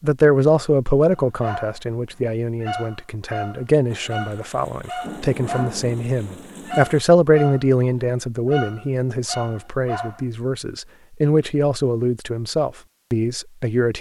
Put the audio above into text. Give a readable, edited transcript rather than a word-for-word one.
That there was also a poetical contest in which the Ionians went to contend, again is shown by the following, taken from the same hymn. After celebrating the Delian dance of the women, he ends his song of praise with these verses, in which he also alludes to himself. These, a Eurytion